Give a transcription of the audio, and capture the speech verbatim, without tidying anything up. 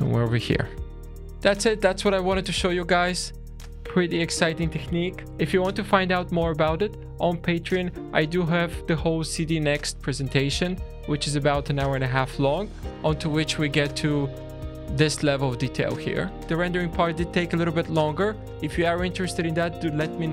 And we're over here. That's it. That's what I wanted to show you guys. Pretty exciting technique. If you want to find out more about it, on Patreon, I do have the whole C D Next presentation, which is about an hour and a half long, onto which we get to this level of detail here. The rendering part did take a little bit longer. If you are interested in that, do let me know.